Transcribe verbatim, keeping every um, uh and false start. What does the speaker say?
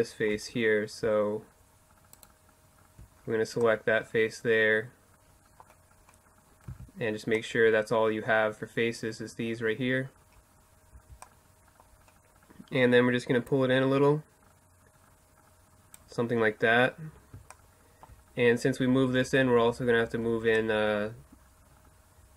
this face here, so I'm going to select that face there and just make sure that's all you have for faces is these right here. And then we're just going to pull it in a little, something like that. And since we move this in, we're also going to have to move in uh,